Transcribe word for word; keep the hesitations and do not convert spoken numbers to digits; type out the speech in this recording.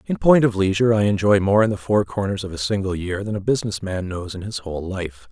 In point of leisure, I enjoy more in the four corners of a single year than a businessman knows in his whole life.